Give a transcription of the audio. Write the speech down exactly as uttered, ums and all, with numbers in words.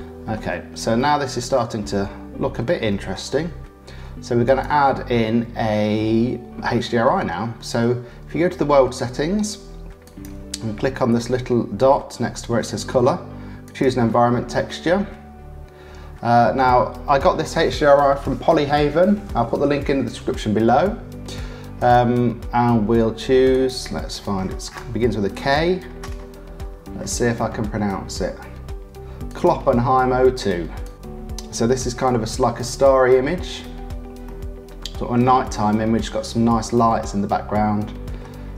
Okay, so now this is starting to look a bit interesting. So we're going to add in a H D R I now. So if you go to the world settings and click on this little dot next to where it says colour, choose an environment texture. Uh, now I got this H D R I from Polyhaven. I'll put the link in the description below. Um, and we'll choose, let's find it, it begins with a K. Let's see if I can pronounce it. Kloppenheim O two. So this is kind of a, like a starry image. Sort of a nighttime image, got some nice lights in the background.